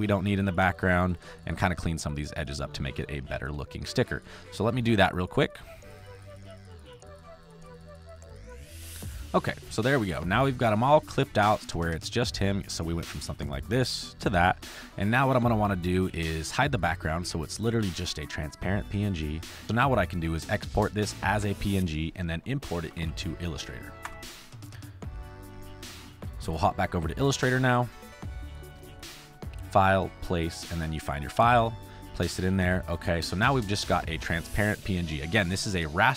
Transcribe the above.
we don't need in the background, and kind of clean some of these edges up to make it a better looking sticker. So let me do that real quick. Okay, so there we go. Now we've got them all clipped out to where it's just him. So we went from something like this to that. And now what I'm going to want to do is hide the background, so it's literally just a transparent PNG. So now what I can do is export this as a PNG and then import it into Illustrator. So we'll hop back over to Illustrator now. File, place, and then you find your file, place it in there. Okay, so now we've just got a transparent PNG. Again, this is a raster